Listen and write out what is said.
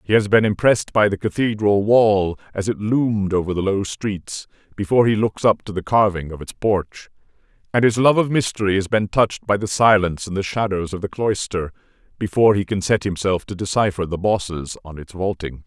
He has been impressed by the cathedral wall as it loomed over the low streets, before he looks up to the carving of its porch. And his love of mystery has been touched by the silence and the shadows of the cloister, before he can set himself to decipher the bosses on its vaulting.